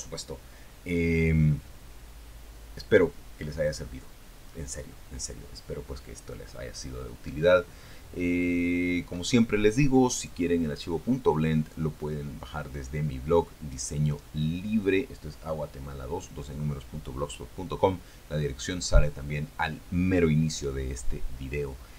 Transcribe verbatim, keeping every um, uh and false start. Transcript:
supuesto. Eh, espero que les haya servido. En serio, en serio. Espero pues que esto les haya sido de utilidad. Eh, como siempre les digo, si quieren el archivo .blend lo pueden bajar desde mi blog Diseño Libre. Esto es a guatemala dos, doce números punto blogspot punto com. La dirección sale también al mero inicio de este video.